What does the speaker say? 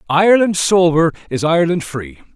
Ireland sober is Ireland free.